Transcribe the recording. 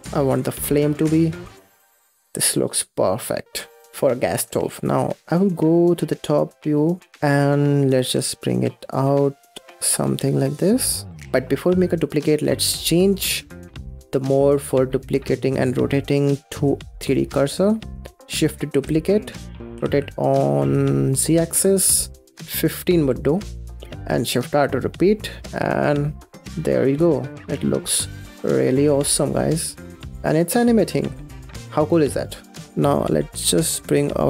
I want the flame to be. This looks perfect for a gas stove. Now I will go to the top view and let's just bring it out something like this. But before we make a duplicate, let's change the mode for duplicating and rotating to 3D cursor. Shift to duplicate, rotate on Z-axis, 15 would do, and Shift R to repeat, and there you go. It looks really awesome, guys, and it's animating. How cool is that? Now let's just bring our